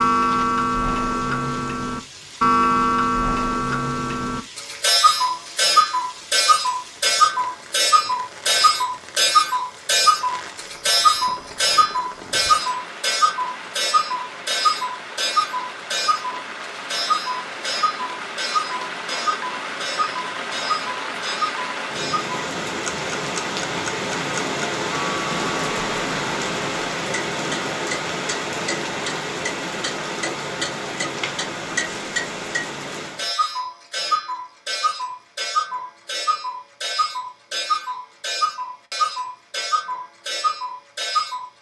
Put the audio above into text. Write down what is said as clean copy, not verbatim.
(no speech)